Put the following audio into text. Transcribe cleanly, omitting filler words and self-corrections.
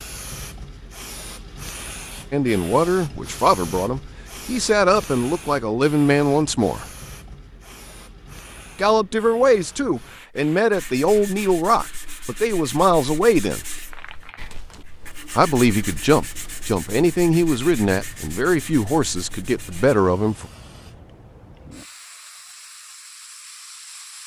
Candy and water, which Father brought him, he sat up and looked like a living man once more. Galloped different ways, too, and met at the old Needle Rock, but they was miles away then. I believe he could jump anything he was ridden at, and very few horses could get the better of him